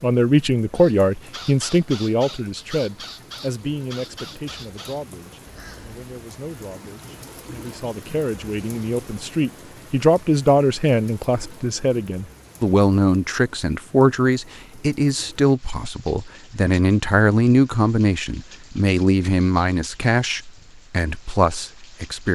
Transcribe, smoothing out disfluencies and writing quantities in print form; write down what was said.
On their reaching the courtyard, he instinctively altered his tread, as being in expectation of a drawbridge. And when there was no drawbridge, and he saw the carriage waiting in the open street, he dropped his daughter's hand and clasped his head again. The well-known tricks and forgeries, it is still possible that an entirely new combination may leave him minus cash and plus experience.